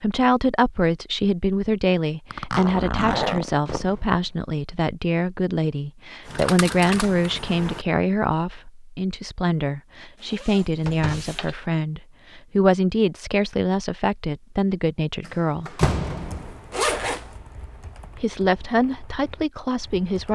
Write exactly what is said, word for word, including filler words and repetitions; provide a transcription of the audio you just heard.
From childhood upwards she had been with her daily, and had attached herself so passionately to that dear, good lady, that when the grand barouche came to carry her off into splendour, she fainted in the arms of her friend, who was indeed scarcely less affected than the good-natured girl. His left hand tightly clasping his